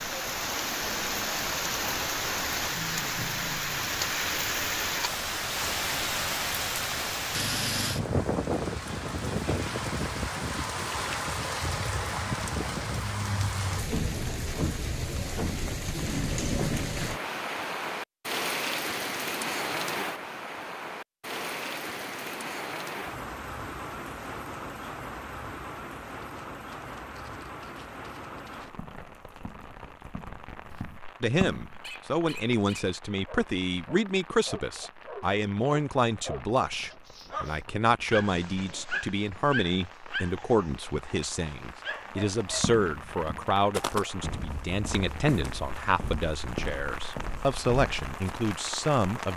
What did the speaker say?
To him. So when anyone says to me, "Prithi, read me Chrysippus," I am more inclined to blush, and I cannot show my deeds to be in harmony and accordance with his sayings. It is absurd for a crowd of persons to be dancing attendance on half a dozen chairs. Of selection includes some of